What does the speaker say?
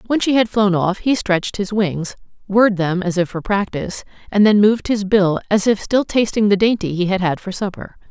When she had flown off, he stretched his wings, whirred them as if for practice, and then moved his bill as if still tasting the dainty he had had for supper.